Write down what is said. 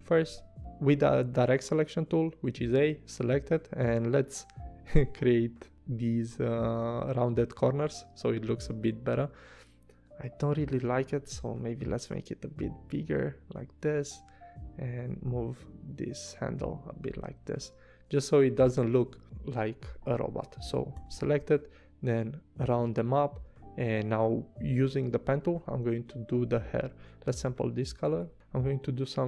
First, with the direct selection tool, which is A, selected, and let's create these rounded corners so it looks a bit better. I don't really like it, so maybe let's make it a bit bigger like this and move this handle a bit like this, just so it doesn't look like a robot. So selected, then round them up, and now using the pen tool I'm going to do the hair. Let's sample this color. I'm going to do some